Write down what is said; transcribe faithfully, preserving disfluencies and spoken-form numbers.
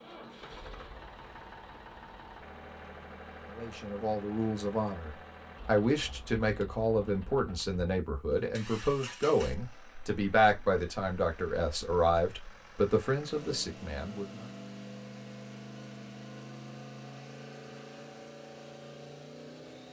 Violation of all the rules of honor. I wished to make a call of importance in the neighborhood and proposed going, to be back by the time Doctor S. arrived, but the friends of the sick man would not.